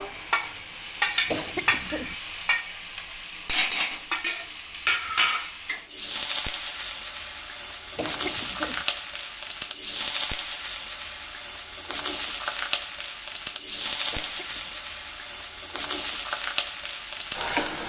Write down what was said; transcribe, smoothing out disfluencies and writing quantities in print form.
(no speech)